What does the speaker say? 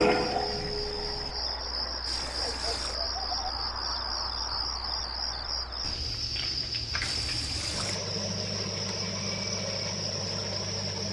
(no speech)